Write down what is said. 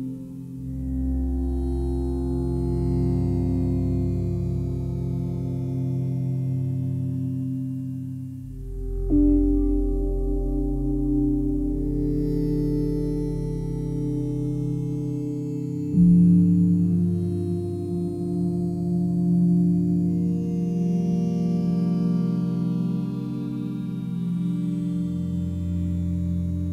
(no speech)